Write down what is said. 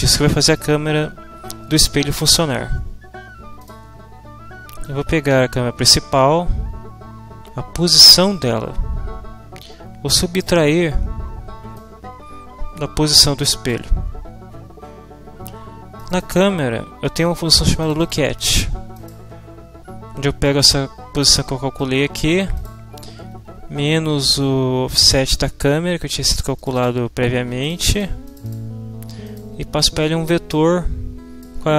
Isso que vai fazer a câmera do espelho funcionar. Eu vou pegar a câmera principal, a posição dela, vou subtrair da posição do espelho. Na câmera eu tenho uma função chamada Look At, onde eu pego essa posição que eu calculei aqui, menos o offset da câmera que eu tinha sido calculado previamente, e passo para ele um vetor